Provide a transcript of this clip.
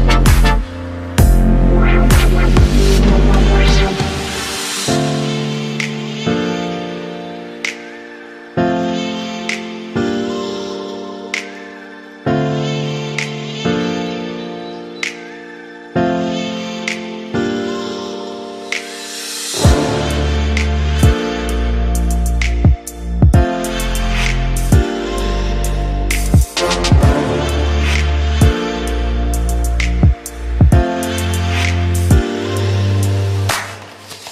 (no speech)